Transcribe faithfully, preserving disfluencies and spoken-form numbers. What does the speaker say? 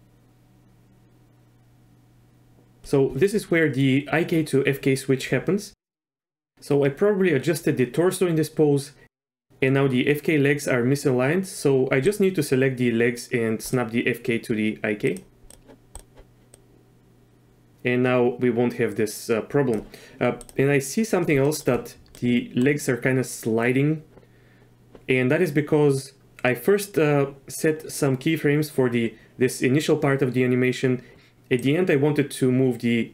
So this is where the I K to F K switch happens. So I probably adjusted the torso in this pose, and now the F K legs are misaligned, so I just need to select the legs and snap the F K to the I K. And now we won't have this uh, problem. Uh, and I see something else, that the legs are kind of sliding, and that is because I first uh, set some keyframes for the this initial part of the animation. At the end, I wanted to move the